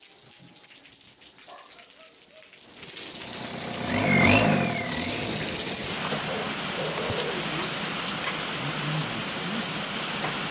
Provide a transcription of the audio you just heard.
(no speech)